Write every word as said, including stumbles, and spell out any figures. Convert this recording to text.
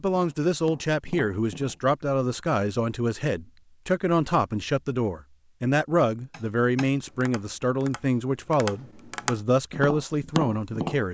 belongs to this old chap here who has just dropped out of the skies onto his head. Chuck it on top and shut the door." And that rug, the very mainspring of the startling things which followed, was thus carelessly thrown onto the carriage.